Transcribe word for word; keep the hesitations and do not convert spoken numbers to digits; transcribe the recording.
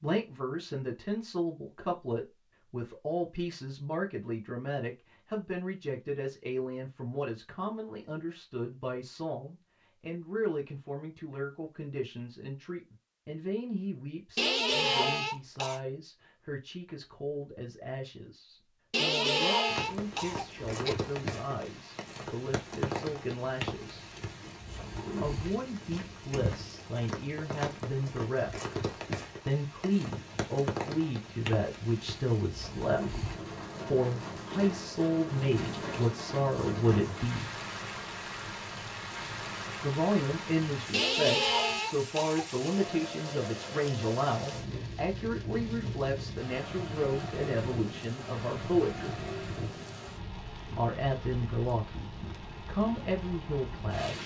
Blank verse and the ten-syllable couplet with all pieces markedly dramatic have been rejected as alien from what is commonly understood by song, and rarely conforming to lyrical conditions and treatment. In vain he weeps, in vain he sighs, her cheek is cold as ashes. No love and kiss shall wake those eyes, to lift their silken lashes. Of one deep bliss thine ear hath been bereft, then cleave, oh cleave to that which still is left. For high-souled maid, what sorrow would it be? The volume, in this respect, so far as the limitations of its range allow, accurately reflects the natural growth and evolution of our poetry. Our Athen Galaki. Come every hill clad,